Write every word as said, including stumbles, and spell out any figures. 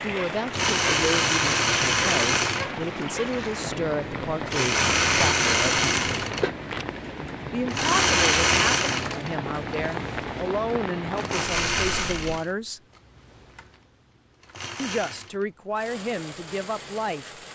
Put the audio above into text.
We were about to take the road leading to the hotel when a considerable stir at the parkade attracted our attention. The impossible was happening to him out there, alone and helpless on the face of the waters. Just to require him to give up life